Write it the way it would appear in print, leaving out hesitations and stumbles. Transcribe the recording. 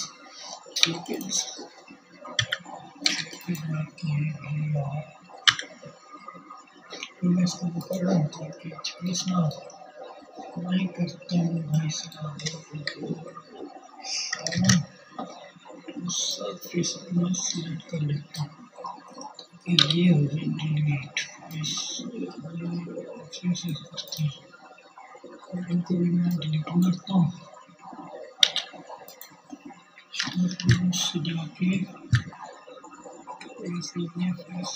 ठीक है इसको मैं इसको पकड़ रहा हूँ ताकि चालीस ना नहीं करता हूँ भाई साहब सरफेस अपना सिलेक्ट कर लेता हूँ ताकि ये हो जाए डिलीट ऑप्शन से करते हैं और इनको भी मैं डिलीट करता हूँ से जाके